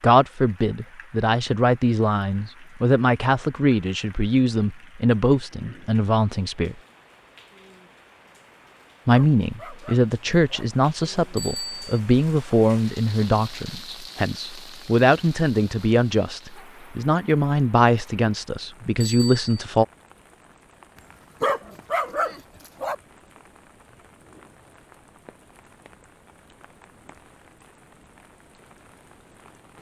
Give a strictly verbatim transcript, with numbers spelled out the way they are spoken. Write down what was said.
God forbid that I should write these lines, or that my Catholic readers should peruse them in a boasting and vaunting spirit. My meaning is that the Church is not susceptible of being reformed in her doctrines. Hence, without intending to be unjust, is not your mind biased against us because you listen to false...